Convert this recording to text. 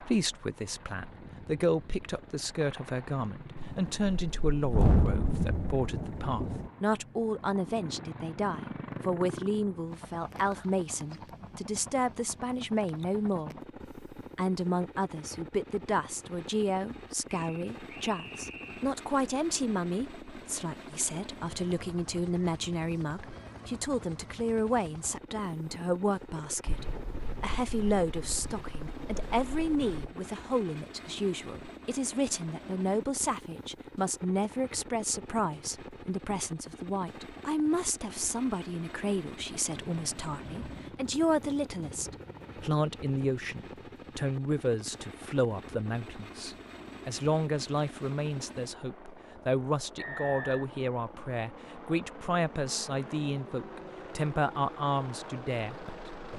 Pleased with this plan, the girl picked up the skirt of her garment and turned into a laurel grove that bordered the path. Not all unavenged did they die, for with Leanwolf fell Alf Mason to disturb the Spanish Main no more. And among others who bit the dust were Geo, Scowry, Chaz. Not quite empty, Mummy, Slightly said after looking into an imaginary mug. She told them to clear away and sat down into her work basket. A heavy load of stocking, and every knee with a hole in it as usual. It is written that the noble savage must never express surprise in the presence of the white. I must have somebody in a cradle, she said almost tartly, and you are the littlest. Plant in the ocean, turn rivers to flow up the mountains. As long as life remains there's hope. Thou rustic god, O hear our prayer. Great Priapus, I thee invoke. Temper our arms to dare.